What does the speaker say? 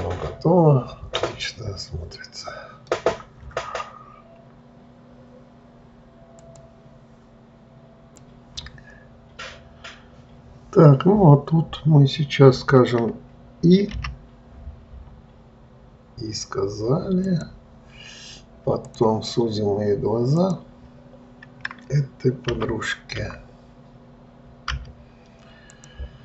Готово. Отлично смотрится. Так, ну а тут мы сейчас скажем и сказали. Потом сузим мои глаза этой подружки.